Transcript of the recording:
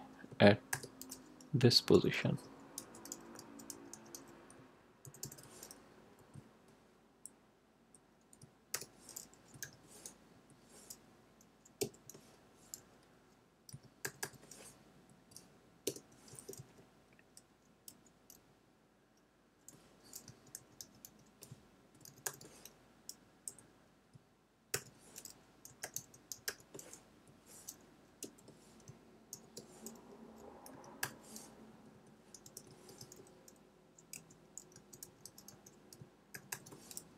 at this position.